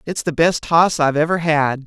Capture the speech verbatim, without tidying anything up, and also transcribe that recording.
It's the best toss I've ever had.